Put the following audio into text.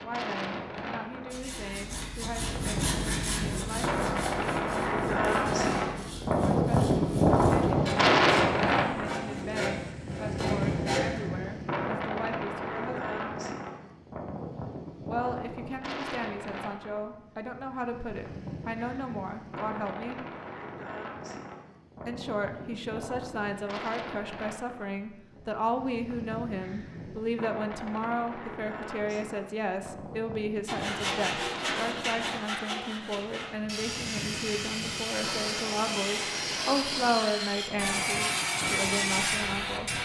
Why then? Not me doing the same. Who has to say his bed, passport, everywhere, as the wife is to her husband. Well, if you can't understand me, said Sancho, I don't know how to put it. I know no more. God help me. In short, he shows such signs of a heart crushed by suffering that all we who know him believe that when tomorrow the fair Quiteria says yes, it will be his sentence of death. Archdiocese came forward, and embracing him as he had done before, said with a loud voice, O flower of knight errantry,